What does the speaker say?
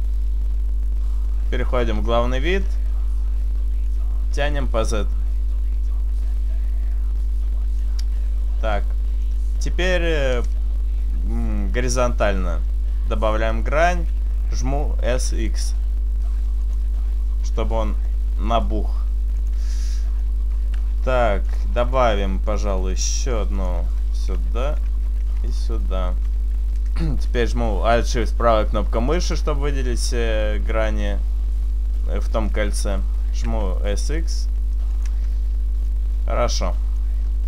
Переходим в главный вид. Тянем по Z. Так. Теперь горизонтально. Добавляем грань. Жму SX. Чтобы он набух. Так. Добавим, пожалуй, еще одну. Сюда и сюда. Теперь жму Alt-Shift, правая кнопка мыши, чтобы выделить все грани в том кольце. Жму SX. Хорошо.